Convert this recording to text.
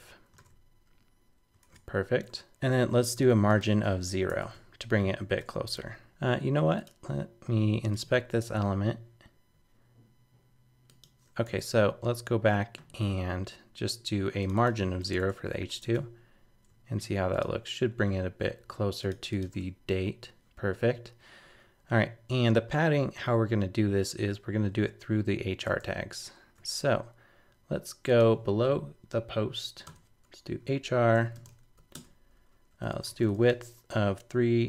Perfect. And then let's do a margin of 0 to bring it a bit closer. You know what? Let me inspect this element. Okay, so let's go back and just do a margin of 0 for the H2 and see how that looks. Should bring it a bit closer to the date. Perfect. All right, and the padding, how we're going to do this is we're going to do it through the HR tags. So let's go below the post. Let's do HR. Let's do a width of 3